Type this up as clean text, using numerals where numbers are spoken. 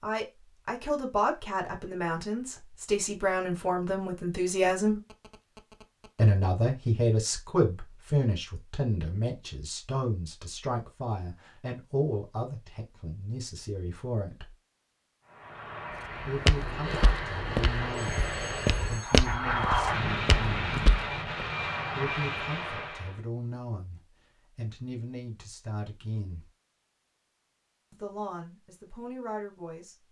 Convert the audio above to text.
I killed a bobcat up in the mountains, Stacy Brown informed them with enthusiasm. In another, he had a squib furnished with tinder, matches, stones to strike fire, and all other tackling necessary for it. It would be a comfort to have it all known, and to never need to start again. The lawn, as the Pony Rider Boys,